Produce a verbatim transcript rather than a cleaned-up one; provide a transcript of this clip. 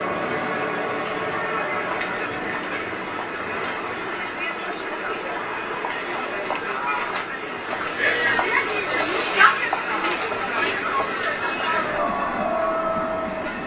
(no speech)